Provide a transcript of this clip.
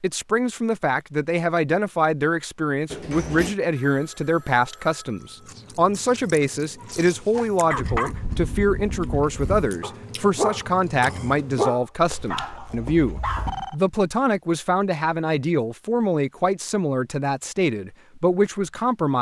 It springs from the fact that they have identified their experience with rigid adherence to their past customs. On such a basis, it is wholly logical to fear intercourse with others, for such contact might dissolve custom. View. The Platonic was found to have an ideal formally quite similar to that stated, but which was compromised